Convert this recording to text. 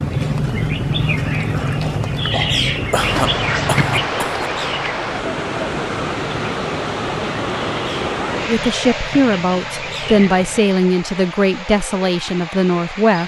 With the ship hereabout, then by sailing into the great desolation of the northwest,